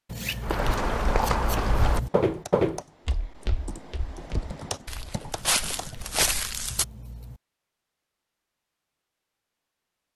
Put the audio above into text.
(no speech)